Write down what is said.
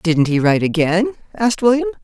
"Didn't he write again?" asked William.